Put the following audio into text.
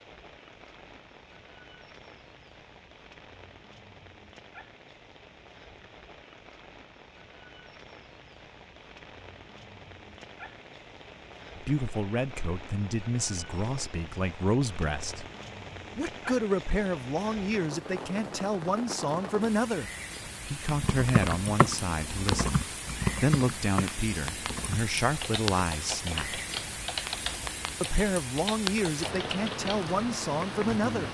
Beautiful Redcoat than did Mrs. Grosbeak like Rosebreast. What good are a pair of long ears if they can't tell one song from another? He cocked her head on one side to listen, then looked down at Peter, and her sharp little eyes snapped. A pair of long ears if they can't tell one song from another.